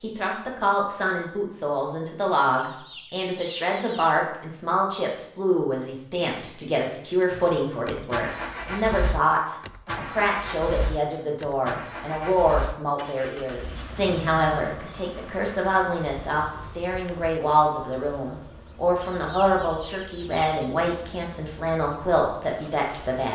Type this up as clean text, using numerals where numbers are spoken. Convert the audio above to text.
He thrust the calks on his boot soles into the log, and with the shreds of bark and small chips flew as he stamped to get a secure footing for his work. Never thought. A crack showed at the edge of the door, and a roar smote their ears. Nothing, however, could take the curse of ugliness off the staring gray walls of the room, or from the horrible turkey red and white Canton flannel quilt that bedecked the bed.